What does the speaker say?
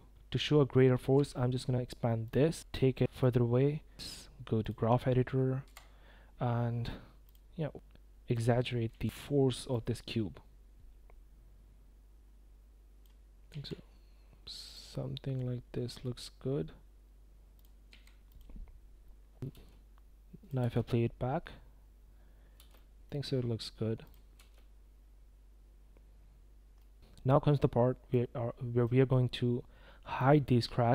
To show a greater force, I'm just going to expand this, take it further away, go to graph editor, and exaggerate the force of this cube. I think so. Something like this looks good. Now if I play it back, I think so it looks good. Now comes the part where we are going to hide these cracks.